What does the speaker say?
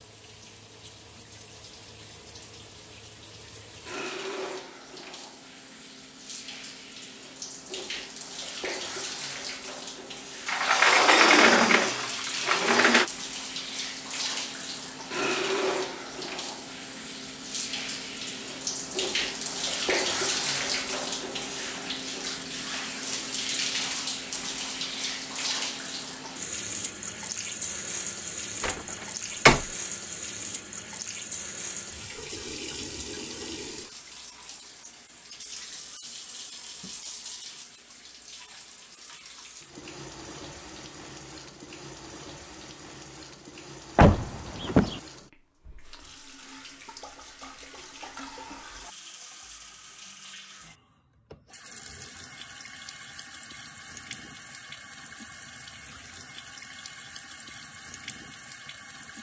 (no speech)